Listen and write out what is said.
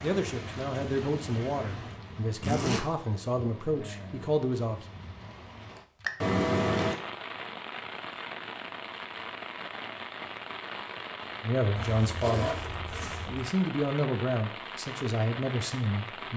The other ships now had their boats in the water, and as Captain Coffin saw them approach, he called to his officer. "We are John's father. We seem to be on level ground, such as I have never seen.